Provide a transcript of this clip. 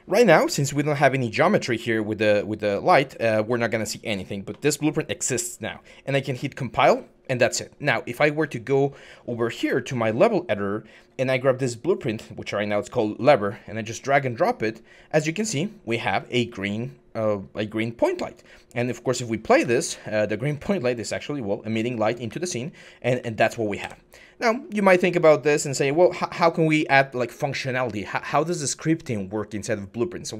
Right now, since we don't have any geometry here with the light, we're not going to see anything, but this blueprint exists now. And I can hit compile, and that's it. Now, if I were to go over here to my level editor, and I grab this blueprint, which right now it's called lever, and I just drag and drop it, as you can see, we have a green point light. And of course, if we play this, the green point light is actually, well, emitting light into the scene, and that's what we have. Now, you might think about this and say, well, how can we add like functionality? How does the scripting work inside of Blueprint? So